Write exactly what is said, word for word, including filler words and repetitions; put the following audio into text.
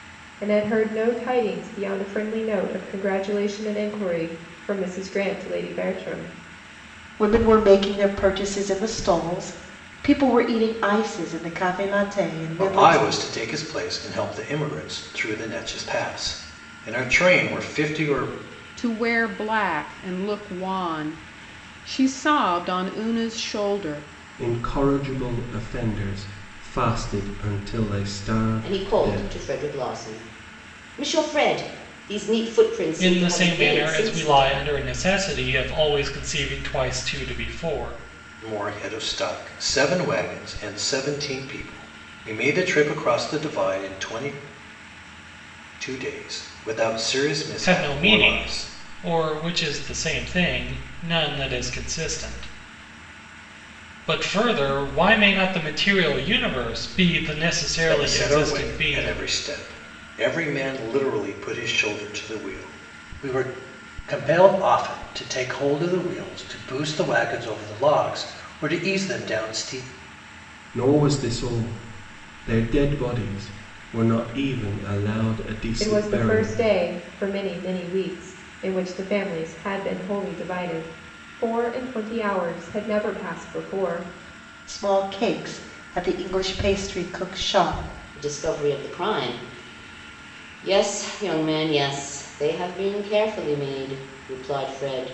and had heard no tidings beyond a friendly note of congratulation and inquiry from Missus Grant to Lady Bertram. Women were making their purchases in the stalls. People were eating ices in the Café Latte. And well, I was to take his place and help the immigrants through the Neches Pass. In our train were fifty or... to wear black and look wan. She sobbed on Una's shoulder. Incorrigible offenders fasted until they starved. And he called dead. to Frederick Lawson. Monsieur Fred, these neat footprints... In the same manner as we lie under a necessity of always conceiving twice two to be four. More head of stock, seven wagons, and seventeen people. We made the trip across the divide in twenty-two days, without serious mishap. Have no meaning, or, which is the same thing, none that is consistent. But further, why may not the material universe be the necessarily existent being? At every step, every man literally put his shoulder to the wheel. We were compelled often to take hold of the wheels to boost the wagons over the logs or to ease them down steep. Nor was this all. Their dead bodies were not even allowed a decent burial. It was the burial. first day for many, many weeks in which the families had been wholly divided. Four and twenty hours had never passed before. Small cakes at the English pastry cook's shop. The discovery of the crime. Yes, young man, yes. They have been carefully made, replied Fred.